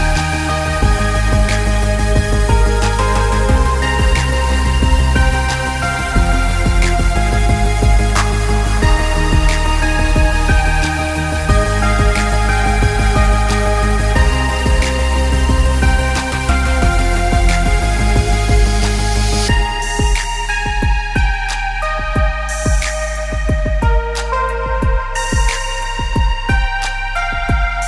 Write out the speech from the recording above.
(no speech)